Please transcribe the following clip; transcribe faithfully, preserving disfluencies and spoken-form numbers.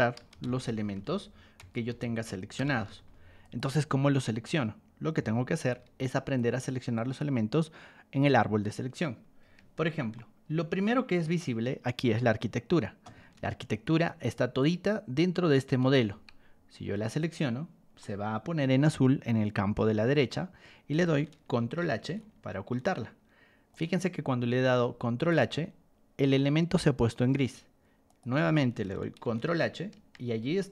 los elementos que yo tenga seleccionados. Entonces, ¿cómo los selecciono? Lo que tengo que hacer es aprender a seleccionar los elementos en el árbol de selección. Por ejemplo, lo primero que es visible aquí es la arquitectura. La arquitectura está todita dentro de este modelo. Si yo la selecciono, se va a poner en azul en el campo de la derecha y le doy control H para ocultarla. Fíjense que cuando le he dado control H, el elemento se ha puesto en gris. Nuevamente le doy control H y allí está